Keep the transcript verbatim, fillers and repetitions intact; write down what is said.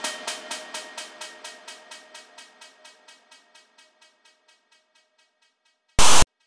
(no speech)